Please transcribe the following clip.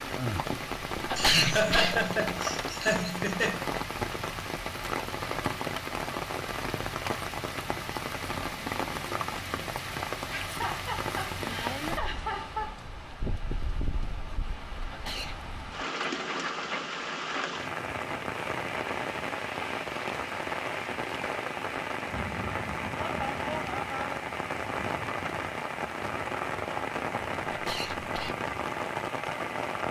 (no speech)